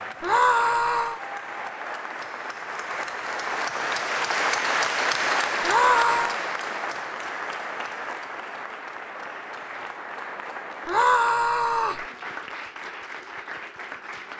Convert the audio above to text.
(no speech)